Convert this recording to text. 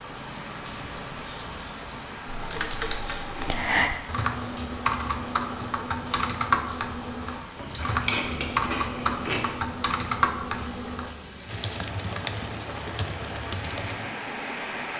(no speech)